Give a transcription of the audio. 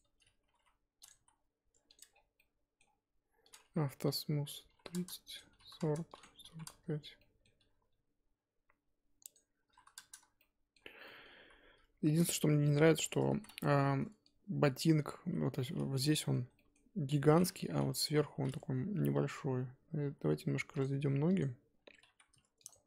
Автосмус 30, 40, 45. Единственное, что мне не нравится, что ботинок вот здесь он гигантский, а вот сверху он такой небольшой. Давайте немножко разведем ноги.